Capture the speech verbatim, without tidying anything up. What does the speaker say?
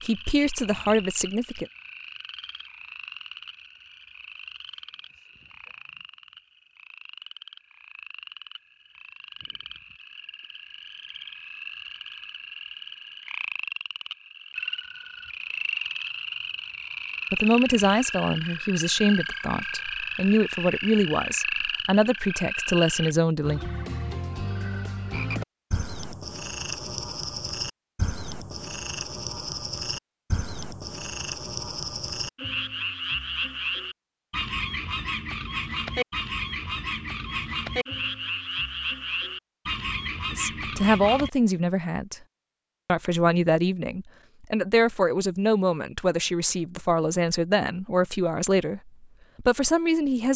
He pierced to the heart of its significance. But the moment his eyes fell on her, he was ashamed of the thought, and knew it for what it really was, another pretext to lessen his own delinquency. To have all the things you've never had, not for Joigny that evening, and that therefore it was of no moment whether she received the Farlows' answer then, or a few hours later. But for some reason he hesitated